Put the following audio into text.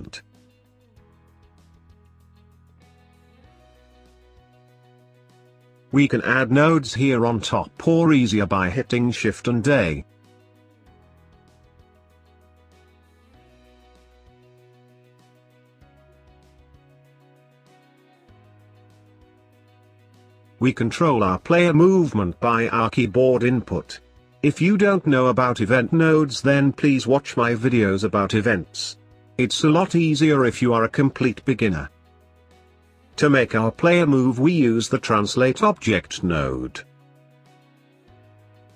We can add nodes here on top or easier by hitting Shift and A. We control our player movement by our keyboard input. If you don't know about event nodes, then please watch my videos about events. It's a lot easier if you are a complete beginner. To make our player move, we use the Translate Object node.